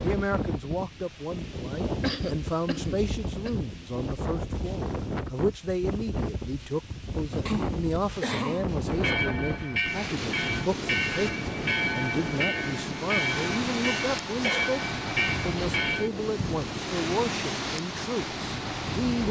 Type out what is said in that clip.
The Americans walked up one flight and found spacious rooms on the first floor, of which they immediately took possession. In the office, a man was hastily making packages of books and papers, and did not respond or even look up when spoken to, but must cable at once for warships and troops.